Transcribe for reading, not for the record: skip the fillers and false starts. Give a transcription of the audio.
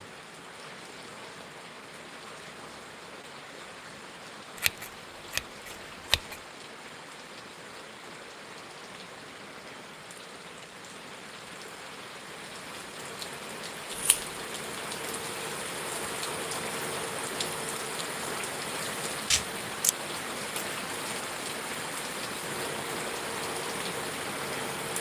(no speech)